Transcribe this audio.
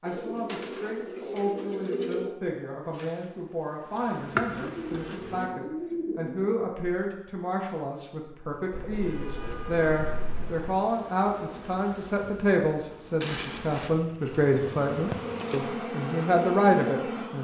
I saw the straight, openly little figure of a man who bore a fine resemblance to Mrs. Blackett, and who appeared to marshal us with perfect ease. "There, they're falling out. It's time to set the tables," said Mrs. Caplin with great excitement, and he had the right of it.